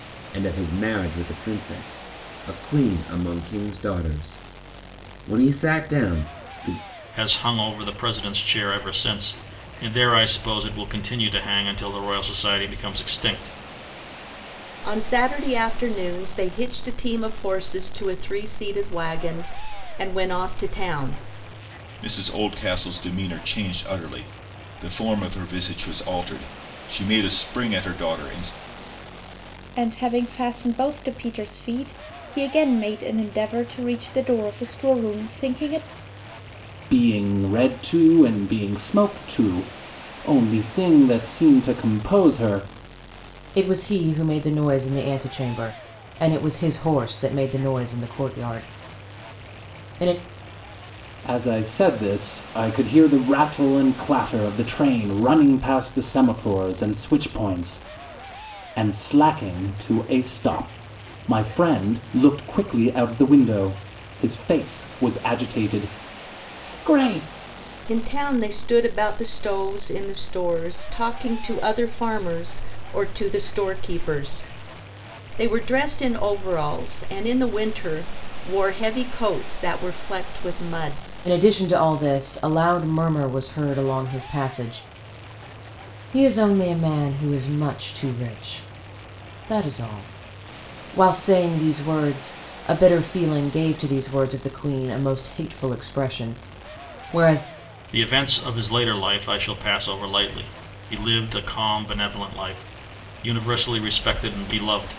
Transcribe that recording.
and of his marriage with the princess, a queen among king's daughters. When he sat down, has hung over the president's chair ever since, and there I suppose it will continue to hang until the Royal Society becomes extinct. On Saturday afternoons they hitched a team of horses to a 3-seated wagon and went off to town. Mrs. Oldcastle's demeanor changed utterly. The form of her visage was altered. She made a spring at her daughter and having fastened both to Peter's feet, he again made an endeavor to reach the door of the storeroom, thinking it being read to and being smoked to, only thing that seemed to compose her. It was he who made the noise in the antechamber, and it was his horse that made the noise in the courtyard. As I said this, I could hear the rattle and clatter of the train running past the semaphores and switch points, and slacking to a stop. My friend looked quickly out of the window. His face was agitated. Great! In town they stood about the stoves in the stores, talking to other farmers or to the storekeepers. They were dressed in overalls, and in the winter wore heavy coats that were flecked with mud. In addition to all this, a loud murmur was heard along his passage. He is only a man who is much too rich. That is all. While saying these words, a bitter feeling gave to these words of the Queen a most hateful expression, whereas the events of his later life I shall pass over lightly. He lived a calm, benevolent life, universally respected and beloved.